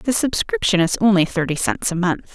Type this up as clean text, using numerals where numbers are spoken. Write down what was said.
The subscription is only 30 cents a month.